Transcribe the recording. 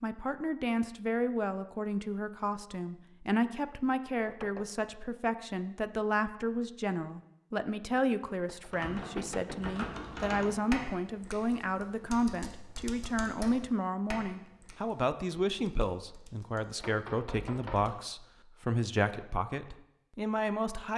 My partner danced very well according to her costume, and I kept my character with such perfection that the laughter was general. "Let me tell you, clearest friend," she said to me, "that I was on the point of going out of the convent, to return only tomorrow morning." "How about these wishing pills?" inquired the Scarecrow, taking the box from his jacket pocket. "In my most